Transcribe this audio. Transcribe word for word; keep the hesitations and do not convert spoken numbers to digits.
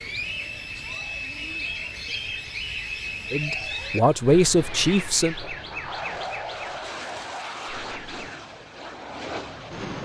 And what race of chiefs and